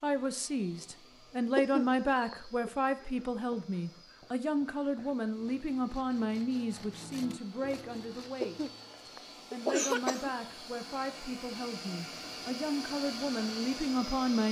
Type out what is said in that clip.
I was seized and laid on my back where 5 people held me, a young colored woman leaping upon my knees which seemed to break under the weight. And laid on my back where 5 people held me, a young colored woman leaping upon my